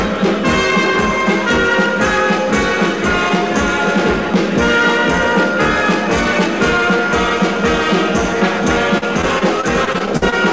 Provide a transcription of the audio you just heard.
(no speech)